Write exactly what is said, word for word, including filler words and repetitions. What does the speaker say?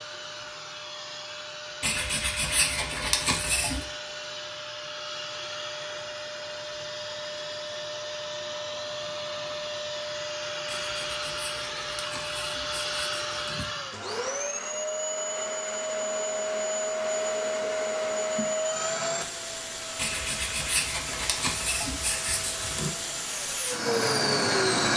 (no speech)